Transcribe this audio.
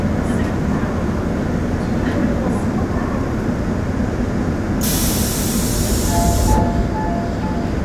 (no speech)